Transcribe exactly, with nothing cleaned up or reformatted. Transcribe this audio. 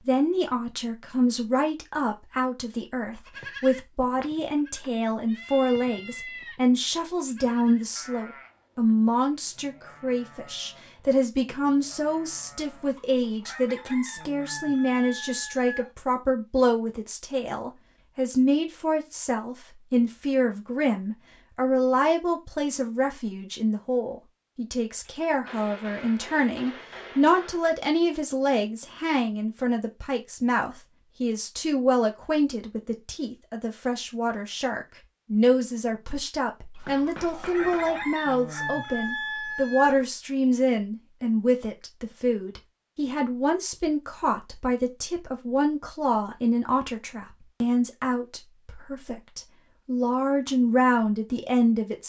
Then the otter comes right up out of the earth, with body and tail and four legs, and shuffles down the slope, a monster crayfish that has become so stiff with age that it can scarcely manage to strike a proper blow with its tail, has made for itself, in fear of Grim, a reliable place of refuge in the hole. He takes care, however, in turning, not to let any of his legs hang in front of the pike's mouth. He is too well acquainted with the teeth of the fresh water shark. Noses are pushed up, and little thimble-like mouths open. The water streams in, and with it the food. He had once been caught by the tip of one claw in an otter trap. It stands out perfect, large and round at the end of its